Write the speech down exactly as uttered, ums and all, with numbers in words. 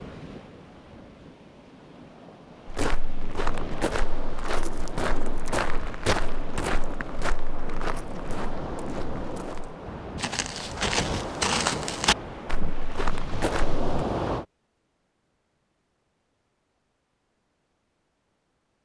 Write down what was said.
(no speech)